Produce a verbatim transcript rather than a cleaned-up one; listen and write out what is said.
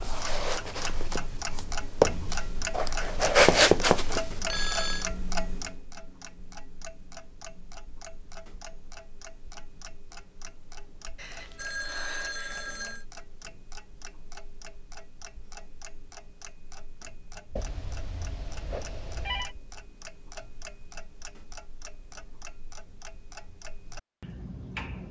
(no speech)